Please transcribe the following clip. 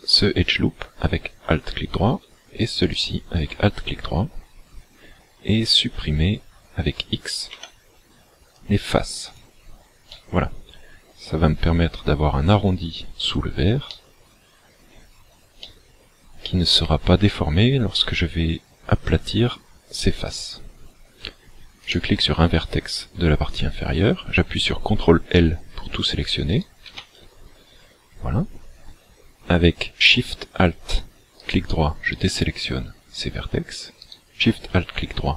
ce edge loop avec Alt-clic droit, et celui-ci avec Alt-clic droit, et supprimer avec X les faces. Voilà. Ça va me permettre d'avoir un arrondi sous le vert, qui ne sera pas déformé lorsque je vais aplatir ces faces. Je clique sur un vertex de la partie inférieure, j'appuie sur CTRL L pour tout sélectionner. Voilà. Avec Shift Alt clic droit, je désélectionne ces vertex. Shift Alt clic droit,